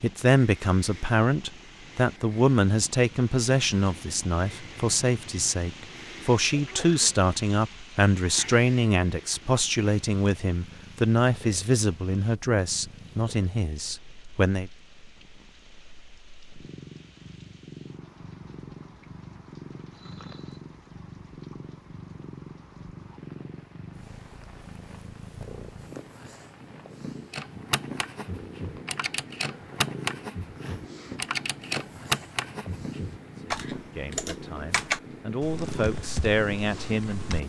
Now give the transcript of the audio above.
It then becomes apparent that the woman has taken possession of this knife for safety's sake, for she too starting up and restraining and expostulating with him, the knife is visible in her dress, not in his, when they... Game for time, and all the folks staring at him and me.